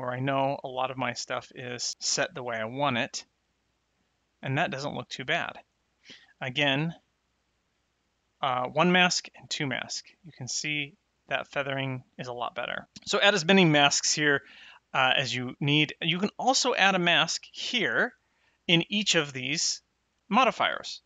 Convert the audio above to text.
where I know a lot of my stuff is set the way I want it, and that doesn't look too bad. Again, 1 mask and 2 mask. You can see that feathering is a lot better. So add as many masks here as you need. You can also add a mask here in each of these modifiers.